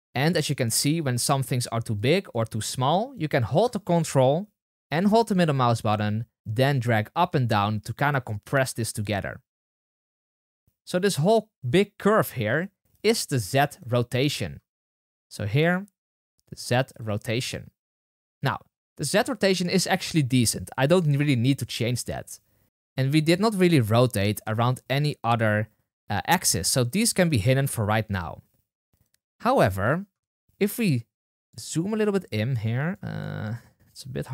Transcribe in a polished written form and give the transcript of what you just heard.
And as you can see, when some things are too big or too small, you can hold the control and hold the middle mouse button, then drag up and down to kind of compress this together. So this whole big curve here is the Z rotation. So here, the Z rotation. Now, the Z rotation is actually decent. I don't really need to change that. And we did not really rotate around any other axis, so these can be hidden for right now. However, if we zoom a little bit in here, it's a bit hard.